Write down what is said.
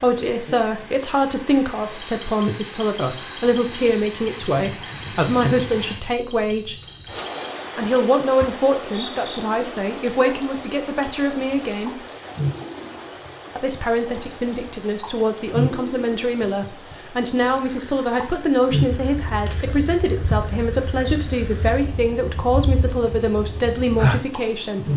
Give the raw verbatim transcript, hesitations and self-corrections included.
Oh dear, sir, it's hard to think of, said poor Missus Tulliver, a little tear making its way, as my husband should take wage. And he'll want no unfortune, that's what I say, if Wakem was to get the better of me again. At this parenthetic vindictiveness towards the uncomplimentary miller, and now Missus Tulliver had put the notion into his head, it presented itself to him as a pleasure to do the very thing that would cause Mister Tulliver the most deadly mortification.